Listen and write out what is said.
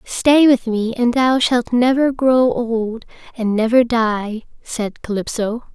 "Stay with me, and thou shalt never grow old and never die," said Calypso.